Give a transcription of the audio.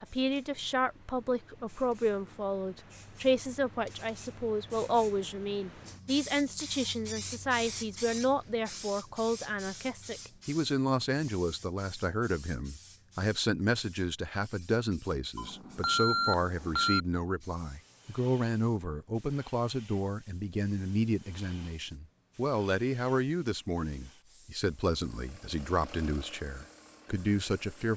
A period of sharp public opprobrium followed, traces of which, I suppose, will always remain. These institutions and societies were not, therefore, called anarchistic. He was in Los Angeles the last I heard of him. I have sent messages to 6 places, but so far have received no reply. The girl ran over, opened the closet door, and began an immediate examination. "Well, Letty, how are you this morning?" he said pleasantly, as he dropped into his chair. "Could do such a fearful